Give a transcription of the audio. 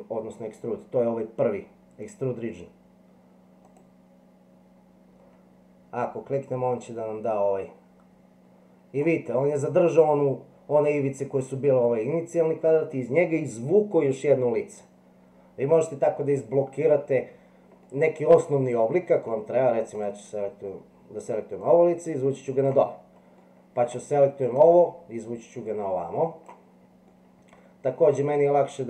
odnosno extrude, to je ovaj prvi, extrude region. Ako kliknemo, on će da nam da ovaj. I vidite, on je zadržao one ivice koje su bile ovaj inicijalni kvadrat i iz njega izvukao još jedno lice. Vi možete tako da izblokirate neki osnovni oblik, ako vam treba, recimo ja ću da selektujem ovo lice, izvući ću ga na dole. Pa ću selektujem ovo, izvući ću ga na ovamo. Takođe, meni je lakše